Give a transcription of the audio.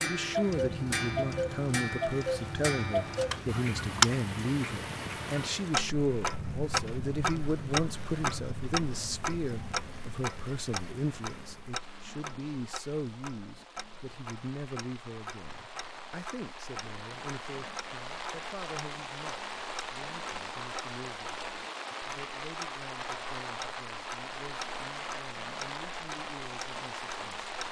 He was sure that he would not come with the purpose of telling her that he must again leave her, and she was sure also that if he would once put himself within the sphere of her personal influence, it should be so used that he would never leave her again. "I think," said Mary, in the first tone, "that Father has much liking for Mr. Milburn." But Lady Granger's going to Dresden was not long in reaching the ears of Mrs. Weston.